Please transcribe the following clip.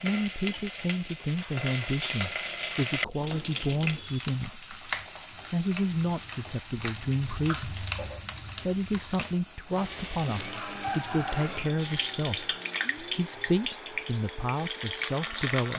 Many people seem to think that ambition is a quality born within us, that it is not susceptible to improvement, that it is something thrust upon us which will take care of itself. His feet in the path of self-development